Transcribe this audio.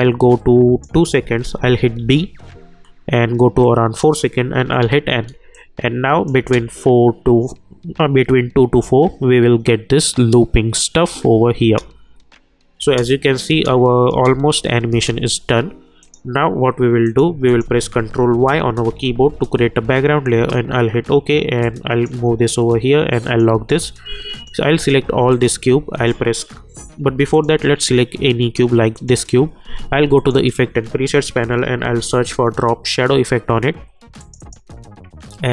I'll go to 2 seconds, I'll hit B and go to around 4 seconds and I'll hit N. And now between 2 to 4 we will get this looping stuff over here. So as you can see, our almost animation is done. Now what we will do, we will press Ctrl Y on our keyboard to create a background layer, and I'll hit OK and I'll move this over here and I'll lock this. So I'll select all this cube, I'll press, but before that let's select any cube like this cube. I'll go to the effect and presets panel and I'll search for drop shadow effect on it.